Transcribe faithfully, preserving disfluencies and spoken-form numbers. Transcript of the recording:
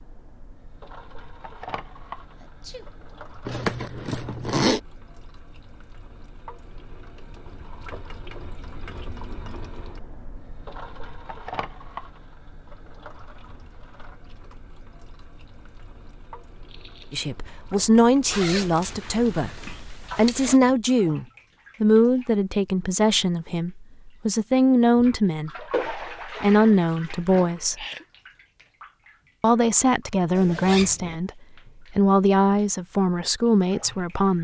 Achoo. Ship was nineteen last October, and it is now June. The mood that had taken possession of him was a thing known to men and unknown to boys. While they sat together in the grandstand, and while the eyes of former schoolmates were upon them,